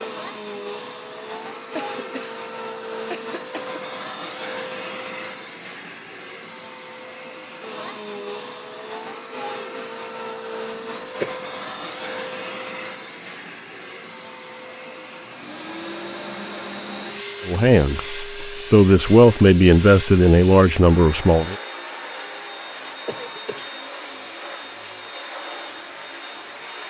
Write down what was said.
Hand, though this wealth may be invested in a large number of small